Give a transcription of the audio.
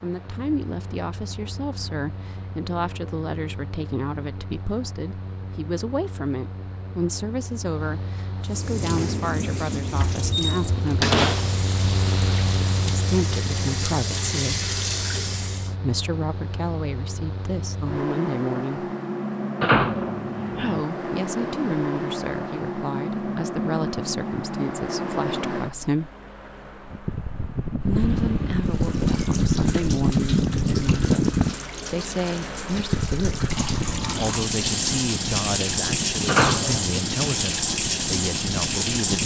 from the time you left the office yourself, sir, until after the letters were taken out of it to be posted. He was away from it. When service is over, just go down as far as your brother's office and ask him about it. I stamped it with my private seal. Mr. Robert Galloway received this on a Monday morning. "Oh, yes, I do remember, sir," he replied, as the relative circumstances flashed across him. "None of them ever will forget on a Sunday morning," said Martha. "They say, 'Where's the good?'" Although they can see God as actually supremely intelligent, they yet do not believe that